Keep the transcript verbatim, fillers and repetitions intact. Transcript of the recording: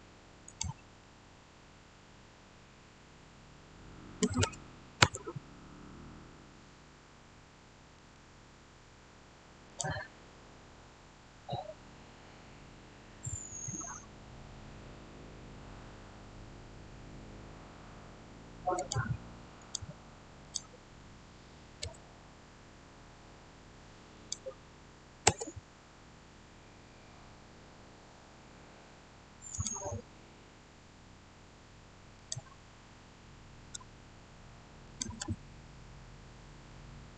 (no speech)